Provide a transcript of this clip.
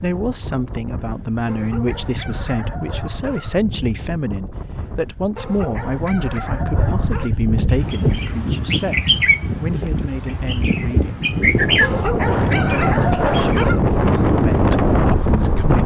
There was something about the manner in which this was said which was so essentially feminine, that once more I wondered if I could possibly be mistaken in the creature's sex. When he had made an end of reading, Fancy, with a kind of gratification, finally went to where Markham was coming